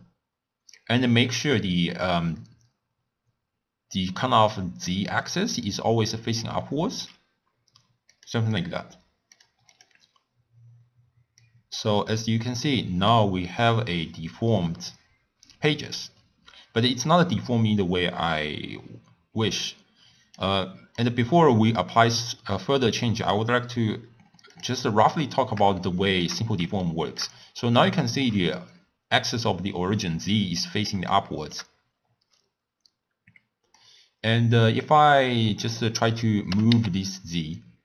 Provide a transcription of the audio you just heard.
And make sure the kind of z-axis is always facing upwards, something like that. So as you can see, now we have a deformed pages, but it's not deformed in the way I wish. And before we apply further change, I would like to just roughly talk about the way simple deform works. So now you can see the axis of the origin z is facing upwards. And if I just try to move this z,